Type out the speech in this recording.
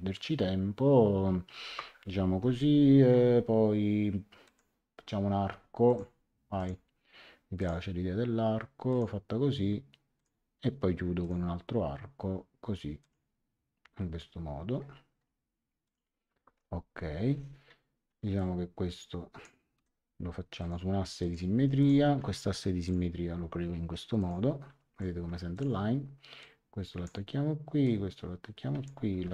perderci tempo, diciamo così, e poi facciamo un arco, vai, mi piace l'idea dell'arco, fatta così, e poi chiudo con un altro arco, così, in questo modo. Ok, diciamo che questo lo facciamo su un asse di simmetria, quest'asse di simmetria lo creo in questo modo, vedete come centerline, questo lo attacchiamo qui, questo lo attacchiamo qui,